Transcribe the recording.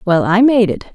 Well, I made it.